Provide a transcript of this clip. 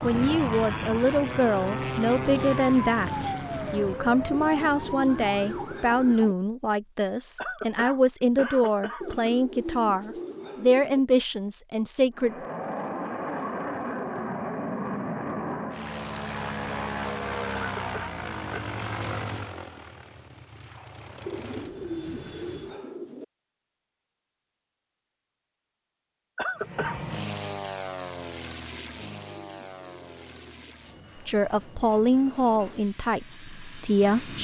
When you was a little girl, no bigger than that, you come to my house one day, 'bout noon like this, and I was in the door, playing guitar. Their ambitions and sacred of Pauline Hall in tights, Thea